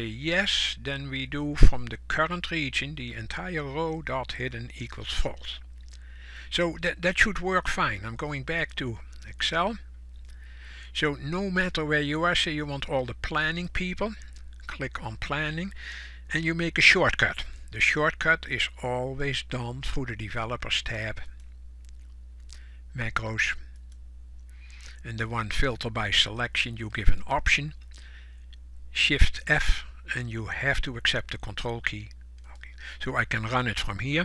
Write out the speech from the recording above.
yes, then we do from the current region the entire row dot hidden equals false. So that should work fine. I'm going back to Excel. So no matter where you are, say you want all the planning people, click on planning and you make a shortcut. The shortcut is always done through the Developers tab, Macros, and the one filter by selection you give an option, Shift F, and you have to accept the control key. Okay. So I can run it from here.